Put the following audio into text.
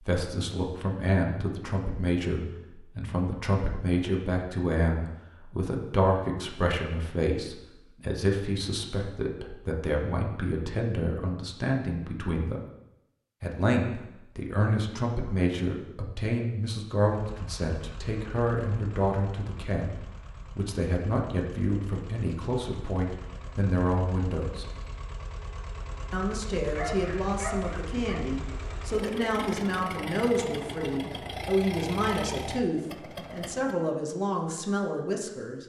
Festus looked from Am to the trumpet major, and from the trumpet major back to Am, with a dark expression of face, as if he suspected that there might be a tender understanding between them. At length, the earnest trumpet major obtained Mrs. Garland's consent to take her and her daughter to the camp, which they had not yet viewed from any closer point than their own windows. Down the stairs, he had lost some of the candy, so that now his mouth and nose were free, though he was minus a tooth, and several of his long smeller whiskers.